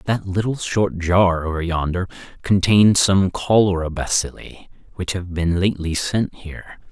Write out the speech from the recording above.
That little short jar over yonder contains some cholera bacilli, which have been lately sent here.